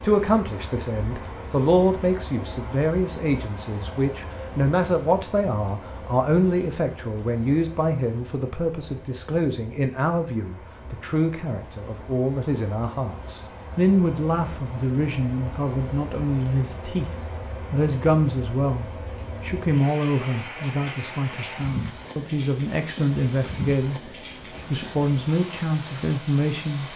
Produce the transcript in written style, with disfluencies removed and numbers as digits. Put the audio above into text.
To accomplish this end, the Lord makes use of various agencies which, no matter what they are only effectual when used by him for the purpose of disclosing in our view the true character of all that is in our hearts. Lin would laugh of derision and covered not only his teeth, but his gums as well. Shook him all over without the slightest sound. He's of an excellent investigator who spurns no chance of information